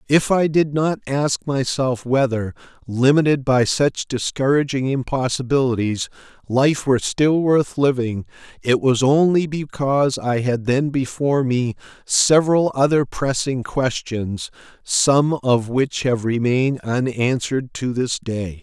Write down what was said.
If I did not ask myself whether, limited by such discouraging impossibilities, life were still worth living, it was only because I had then before me several other pressing questions, some of which have remained unanswered to this day.